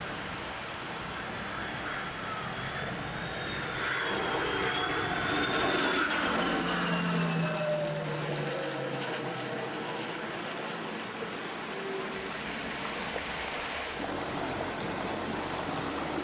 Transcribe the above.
(no speech)